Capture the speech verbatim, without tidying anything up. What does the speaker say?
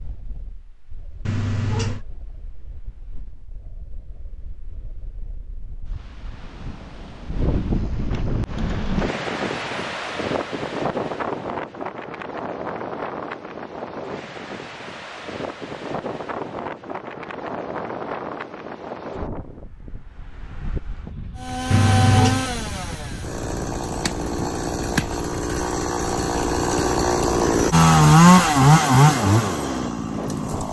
(no speech)